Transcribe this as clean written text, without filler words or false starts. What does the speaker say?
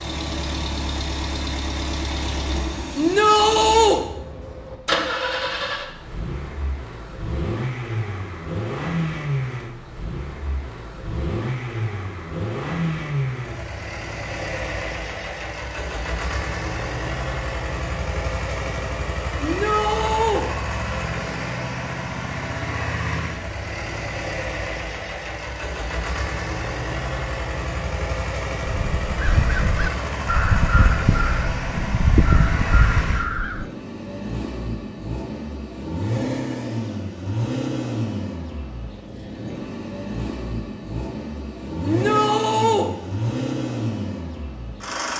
No! No! No!